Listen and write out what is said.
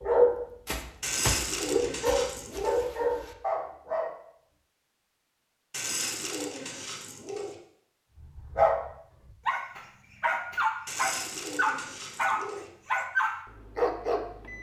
(no speech)